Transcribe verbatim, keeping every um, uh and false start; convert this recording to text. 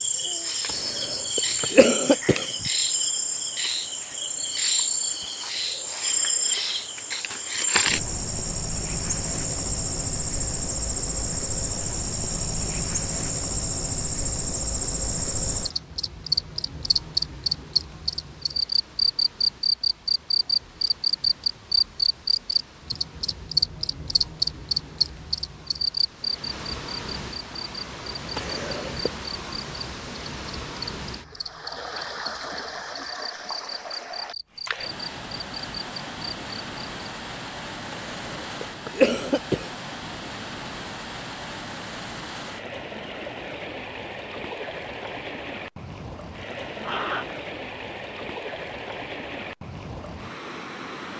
(no speech)